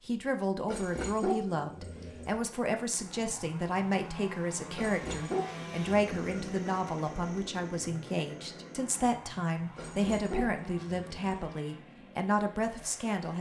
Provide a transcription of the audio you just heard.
He dribbled over a girl he loved, and was forever suggesting that I might take her as a character and drag her into the novel upon which I was engaged. Since that time, they had apparently lived happily, and not a breath of scandal